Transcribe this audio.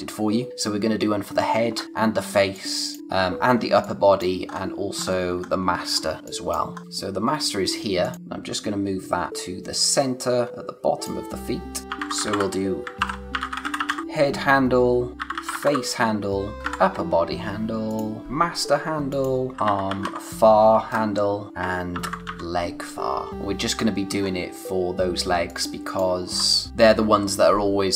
for you. So we're going to do one for the head and the face and the upper body and also the master as well. So the master is here. I'm just going to move that to the center at the bottom of the feet. So we'll do head handle, face handle, upper body handle, master handle, arm far handle, and leg far. We're just going to be doing it for those legs because they're the ones that are always